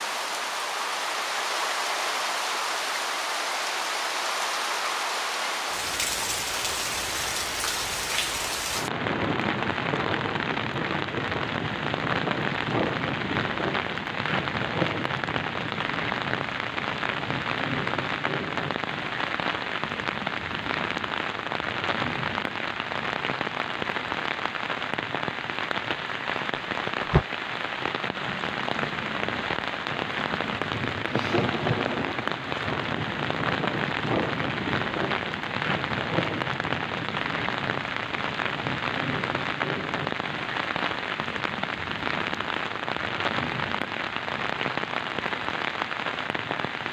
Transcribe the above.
(no speech)